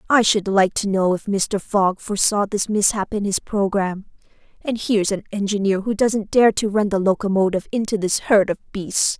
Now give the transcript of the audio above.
I should like to know if Mr. Fogg foresaw this mishap in his program. And here's an engineer who doesn't dare to run the locomotive into this herd of beasts.